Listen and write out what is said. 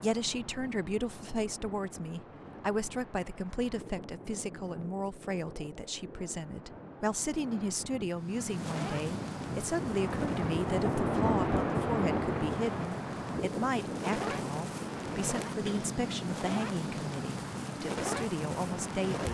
Yet as she turned her beautiful face towards me, I was struck by the complete effect of physical and moral frailty that she presented. While sitting in his studio musing one day, it suddenly occurred to me that if the flaw upon the forehead could be hidden, it might, after all, be sent for the inspection of the hanging committee to the studio almost daily.